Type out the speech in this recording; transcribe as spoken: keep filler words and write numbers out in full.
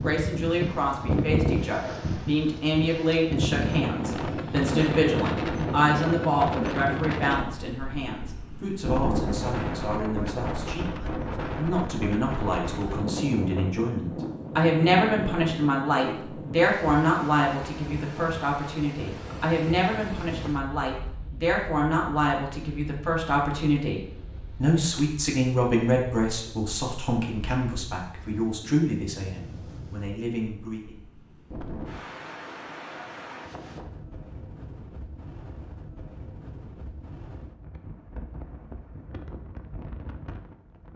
Grace and Julia Crosby faced each other, beamed amiably, and shook hands, then stood vigilant, eyes on the ball that the referee balanced in her hands. Fruits of art and science are in themselves cheap, and not to be monopolized or consumed in enjoyment. I have never been punished in my life, therefore I'm not liable to give you the first opportunity. I have never been punished in my life, therefore I'm not liable to give you the first opportunity. No sweet-singing Robin Redbreast or soft-honking canvasback for yours truly this A M, when a living, breathing...